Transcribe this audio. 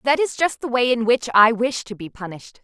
That is just the way in which I wish to be punished.